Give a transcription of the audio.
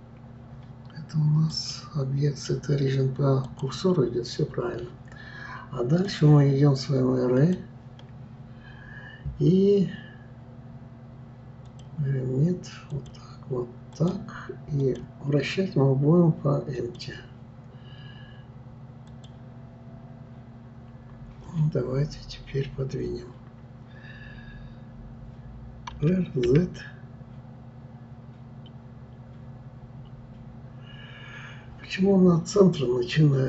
Это у нас объект setRegional по курсору идет, все правильно. А дальше мы идем в своем array и нет, вот так, и вращать мы будем по empty. Давайте теперь подвинем. RZ. Почему он от центра начинает?